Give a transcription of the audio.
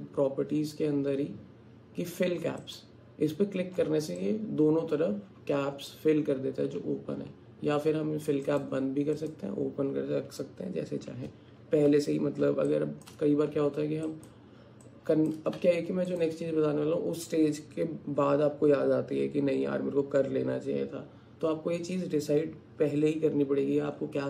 Properties के अंदर ही कि फिल कैप्स, इस पर क्लिक करने से ये दोनों तरफ कैप्स फिल कर देता है जो ओपन है, या फिर हम फिल कैप बंद भी कर सकते हैं, ओपन कर सकते हैं, जैसे चाहें पहले से ही। मतलब अगर कई बार क्या होता है कि हम अब क्या है कि मैं जो नेक्स्ट चीज़ बताने वाला हूँ उस स्टेज के बाद आपको याद आती है कि नहीं यार मेरे को कर लेना चाहिए था, तो आपको ये चीज़ डिसाइड पहले ही करनी पड़ेगी आपको क्या